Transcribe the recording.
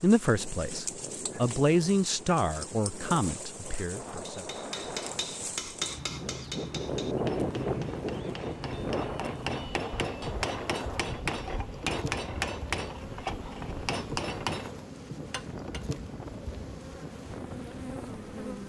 In the first place, a blazing star or comet appeared for several.